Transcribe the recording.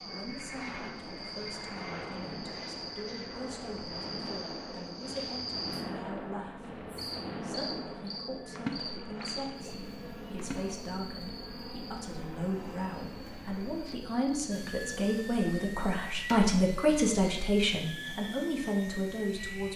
When the sun peeped for the first time at the windows, the door burst open as before, and the wizard entered with a loud laugh. Suddenly he caught sight of the princess. His face darkened, he uttered a low growl, and one of the iron circlets gave way with a crash, in the greatest agitation, and only fell into a doze towards